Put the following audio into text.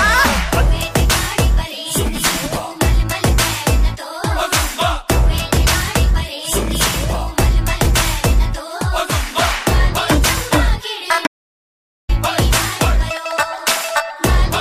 (no speech)